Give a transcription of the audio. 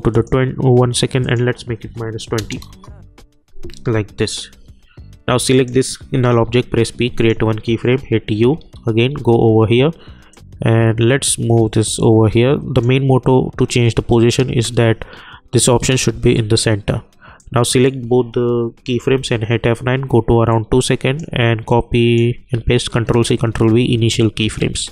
to the 1 second and let's make it -20 like this. Now select this null object, press P, create one keyframe, hit U, again go over here and let's move this over here. The main motto to change the position is that this option should be in the center. Now select both the keyframes and hit F9, go to around 2 seconds and copy and paste Ctrl+C Ctrl+V initial keyframes.